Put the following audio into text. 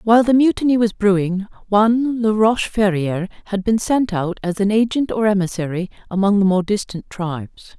While the mutiny was brewing, one La Roche-Ferrier had been sent out as an agent or emissary among the more distant tribes.